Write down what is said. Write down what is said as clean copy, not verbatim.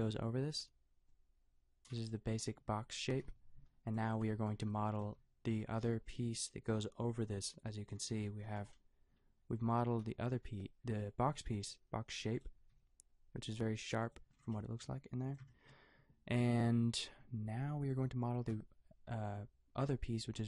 goes over this. This is the basic box shape, and now we are going to model the other piece that goes over this. As you can see, we've modeled the other piece, the box piece, box shape, which is very sharp from what it looks like in there. And now we are going to model the other piece, which is